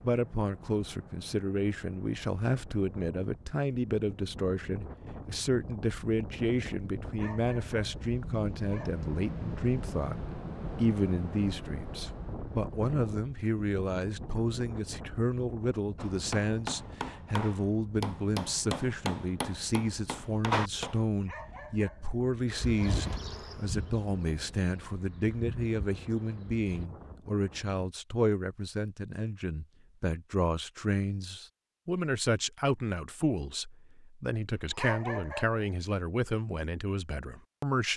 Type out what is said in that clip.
but upon closer consideration we shall have to admit of a tiny bit of distortion, a certain differentiation between manifest dream content and latent dream thought, even in these dreams. But one of them, he realized, posing its eternal riddle to the sands, had of old been glimpsed sufficiently to seize its form in stone, yet poorly seized, as a doll may stand for the dignity of a human being, or a child's toy represent an engine that draws trains. Women are such out-and-out fools. Then he took his candle and, carrying his letter with him, went into his bedroom.